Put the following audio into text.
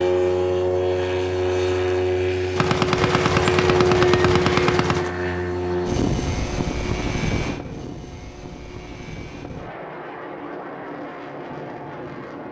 (no speech)